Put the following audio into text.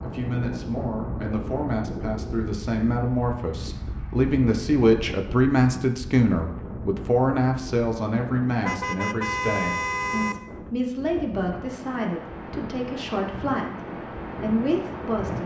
A few minutes more, and the foremast passed through the same metamorphosis, leaving the Sea Witch a three-masted schooner, with fore and aft sails on every mast and every stay. And Miss Ladybug decided to take a short flight, and with Buster